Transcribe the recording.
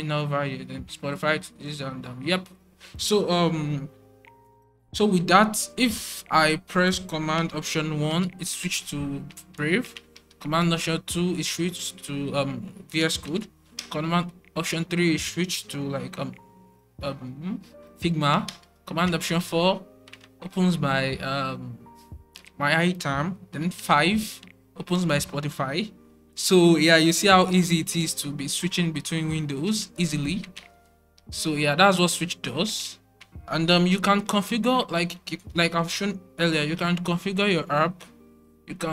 over here. Then Spotify is yep. So with that, if I press Command Option 1, it switched to Brave. Command Option 2 is switched to VS Code. Command Option 3 is switched to like Figma. Command Option 4 opens my my iTerm. Then 5 opens my Spotify. So yeah, you see how easy it is to be switching between windows easily. So yeah, that's what Switch does. And you can configure like I've shown earlier, you can configure your app. You can